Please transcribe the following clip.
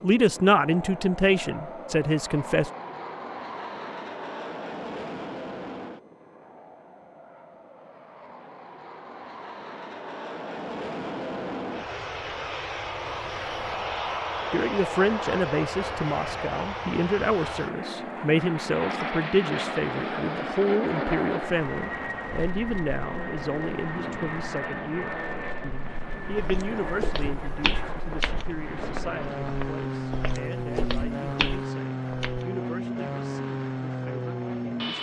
"Lead us not into temptation," said his confessor. During the French anabasis to Moscow, he entered our service, made himself a prodigious favorite with the whole imperial family, and even now is only in his 22nd year. He had been universally introduced to the superior society of the place, and, as I usually say, universally received with favor.